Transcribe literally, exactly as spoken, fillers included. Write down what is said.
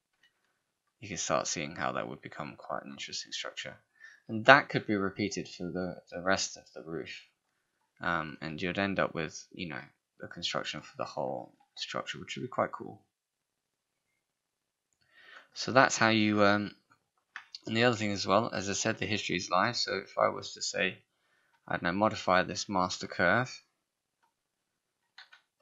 you can start seeing how that would become quite an interesting structure. And that could be repeated for the, the rest of the roof. Um, and you'd end up with, you know, the construction for the whole structure, which would be quite cool. So that's how you, um, and the other thing as well, as I said, the history is live. So if I was to say, I don't know, modify this master curve,